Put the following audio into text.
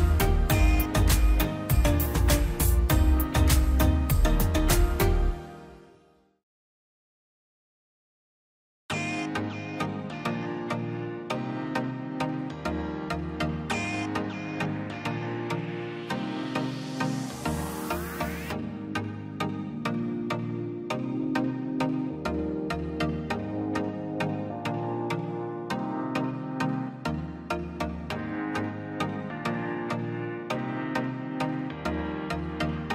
(no speech)